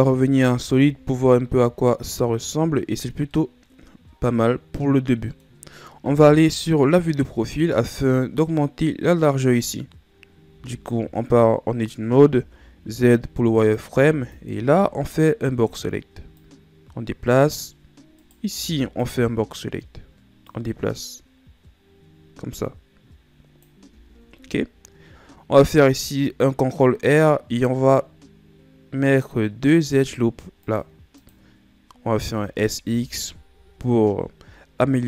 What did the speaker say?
revenir solide pour voir un peu à quoi ça ressemble et c'est plutôt pas mal pour le début. On va aller sur la vue de profil afin d'augmenter la largeur ici. Du coup, on part en Edit Mode, Z pour le wireframe et là on fait un Box Select. On déplace. Ici on fait un Box Select. On déplace. Comme ça. Ok. On va faire ici un CTRL R et on va mettre 2 edge loops là. On va faire un SX pour améliorer